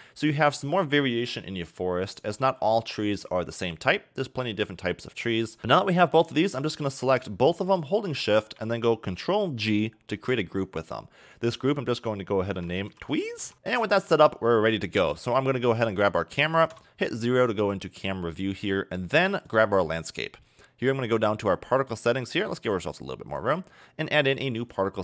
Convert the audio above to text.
So you have some more variation in your forest, as not all trees are the same type. There's plenty of different types of trees. But now that we have both of these, I'm just going to select both of them holding shift and then go Control-G to create a group with them. This group I'm just going to go ahead and name Tweez. And with that set up, we're ready to go. So I'm going to go ahead and grab our camera, hit 0 to go into camera view here, and then grab our landscape. Here I'm going to go down to our particle settings here. Let's give ourselves a little bit more room and add in a new particle